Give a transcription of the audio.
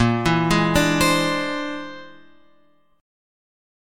(no speech)